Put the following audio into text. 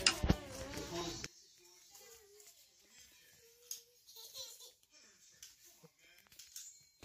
(no speech)